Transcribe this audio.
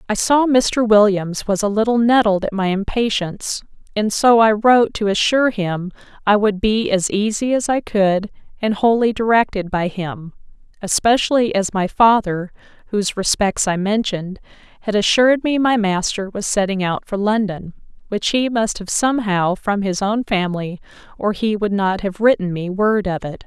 I saw Mr. Williams was a little nettled at my impatience, and so I wrote to assure him I would be as easy as I could and wholly directed by him, especially as my father, whose respects I mentioned, had assured me my master was setting out for London, which he must have somehow from his own family, or he would not have written me word of it.